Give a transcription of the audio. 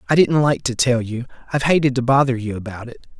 I didn't like to tell you. I've hated to bother you about it.